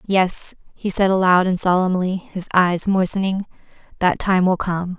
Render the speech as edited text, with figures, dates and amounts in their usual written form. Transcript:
Yes, he said aloud and solemnly, his eyes moistening. That time will come.